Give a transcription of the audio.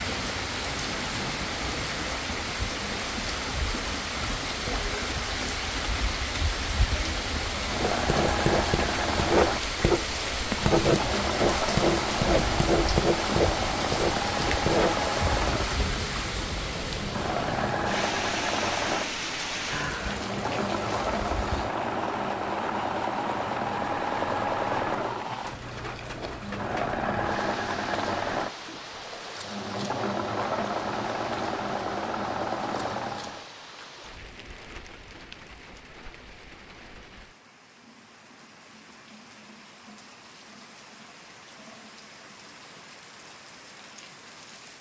(no speech)